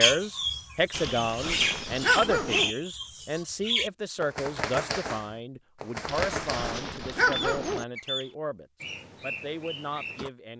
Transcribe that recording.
squares, hexagons, and other figures, and see if the circles thus defined would correspond to the several planetary orbits, but they would not give any